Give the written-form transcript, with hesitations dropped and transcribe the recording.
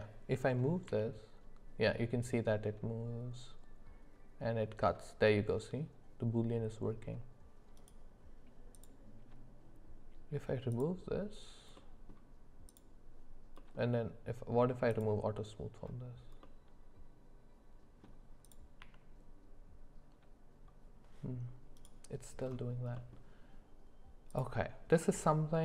if I move this, yeah, you can see that it moves and it cuts. There you go, see, the Boolean is working. If I remove this, and then what if I remove auto smooth from this? It's still doing that. Okay, this is something